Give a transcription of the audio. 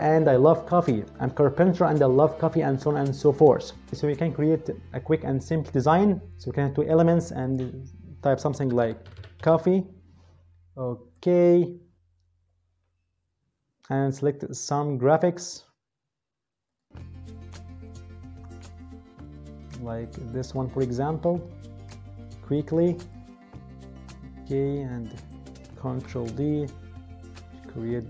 and I love coffee. I'm carpenter and I love coffee, and so on and so forth. So we can create a quick and simple design. So we can have 2 elements and type something like coffee. Okay. And select some graphics. Like this one, for example. Quickly. Okay, and Ctrl D. Create